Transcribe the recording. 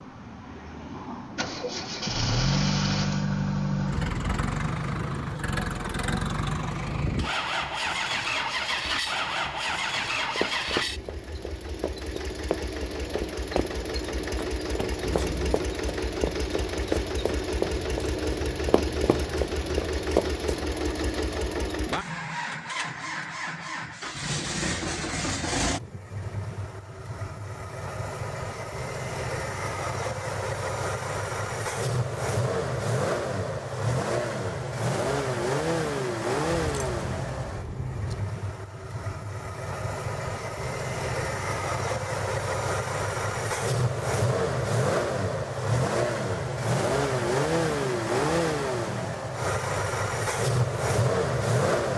(no speech)